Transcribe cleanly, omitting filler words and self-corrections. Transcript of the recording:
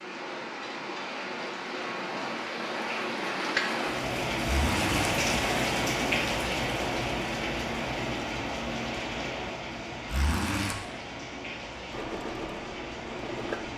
(no speech)